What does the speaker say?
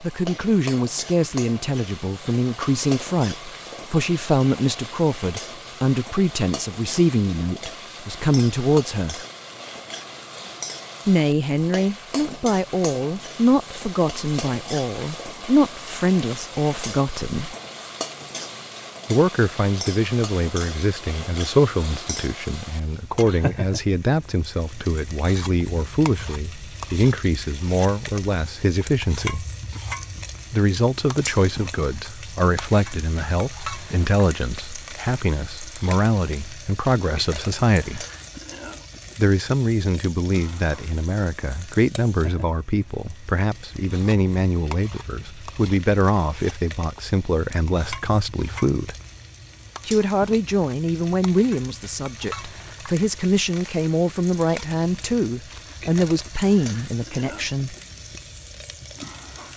The conclusion was scarcely intelligible from increasing fright, for she found that Mr. Crawford, under pretence of receiving the note, was coming towards her. "Nay, Henry, not by all, not forgotten by all, not friendless or forgotten." The worker finds division of labor existing as a social institution, and according as he adapts himself to it wisely or foolishly, he increases more or less his efficiency. The results of the choice of goods are reflected in the health, intelligence, happiness, morality, and progress of society. There is some reason to believe that in America, great numbers of our people, perhaps even many manual laborers, would be better off if they bought simpler and less costly food. She would hardly join even when William was the subject, for his commission came all from the right hand too, and there was pain in the connection.